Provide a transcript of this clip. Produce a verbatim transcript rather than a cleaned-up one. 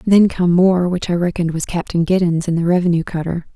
Then come more, which I reckoned was Captain Giddens in the revenue cutter.